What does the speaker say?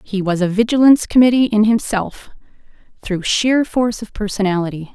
He was a vigilance committee in himself, through sheer force of personality.